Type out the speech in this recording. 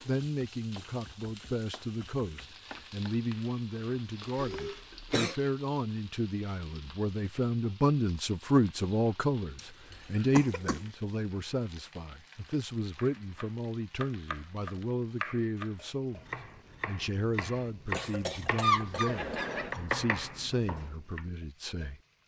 Then making the cockboat fast to the coast, and leaving one therein to guard it, they fared on into the island, where they found abundance of fruits of all colours, and ate of them till they were satisfied. But this was written from all eternity by the will of the Creator of souls. And Shahrazad perceived the dawn of day and ceased saying her permitted say.